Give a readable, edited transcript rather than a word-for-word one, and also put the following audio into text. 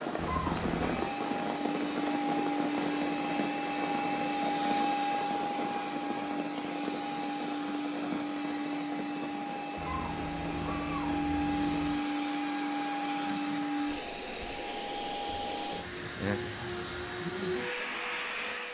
ya